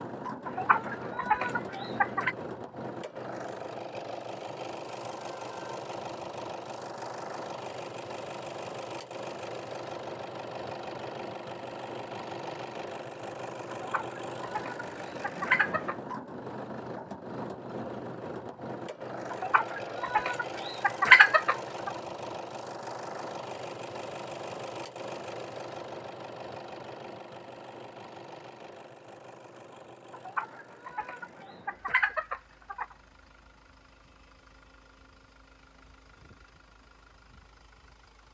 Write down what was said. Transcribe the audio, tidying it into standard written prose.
(no speech)